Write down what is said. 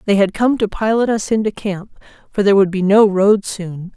They had come to pilot us into camp, for there would be no road soon.